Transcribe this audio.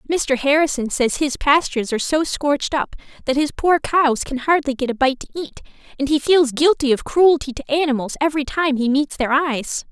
Mr. Harrison says his pastures are so scorched up that his poor cows can hardly get a bite to eat, and he feels guilty of cruelty to animals every time he meets their eyes.